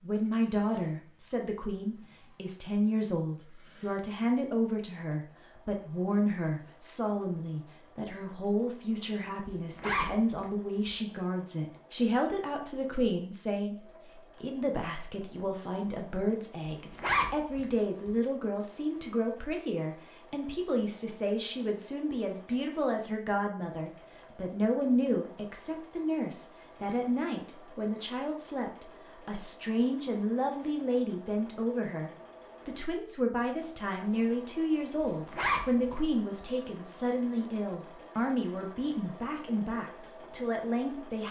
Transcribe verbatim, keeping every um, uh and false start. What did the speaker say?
"When my daughter," said the queen, "is ten years old, you are to hand it over to her, but warn her solemnly that her whole future happiness depends on the way she guards it." She held it out to the queen, saying, "In the basket you will find a bird's egg. Every day the little girl seemed to grow prettier, and people used to say she would soon be as beautiful as her godmother. But no one knew, except the nurse, that at night, when the child slept, a strange and lovely lady bent over her." The twins were by this time nearly two years old, when the queen was taken suddenly ill. The army were beaten back and back, till at length they